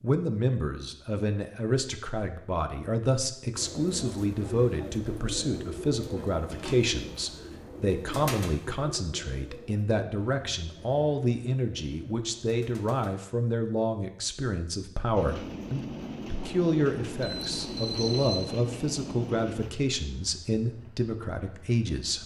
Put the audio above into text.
When the members of an aristocratic body are thus exclusively devoted to the pursuit of physical gratifications, they commonly concentrate in that direction all the energy which they derive from their long experience of power. And peculiar effects of the love of physical gratifications in democratic ages.